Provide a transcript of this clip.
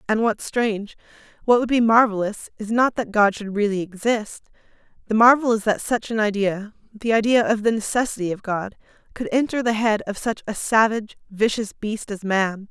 And what's strange, what would be marvelous, is not that God should really exist. The marvel is that such an idea, the idea of the necessity of God, could enter the head of such a savage, vicious beast as man.